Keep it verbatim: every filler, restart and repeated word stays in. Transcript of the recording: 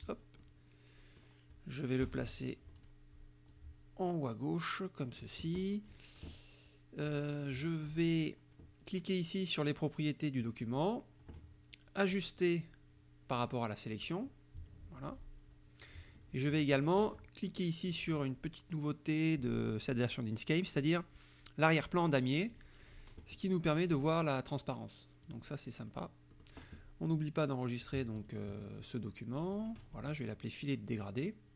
Hop. Je vais le placer en haut à gauche, comme ceci. Euh, je vais cliquer ici sur les propriétés du document, ajuster par rapport à la sélection. Voilà. Et je vais également cliquer ici sur une petite nouveauté de cette version d'Inkscape, c'est-à-dire l'arrière-plan en damier, ce qui nous permet de voir la transparence. Donc ça, c'est sympa. On n'oublie pas d'enregistrer donc euh, ce document. Voilà, je vais l'appeler filet de dégradé.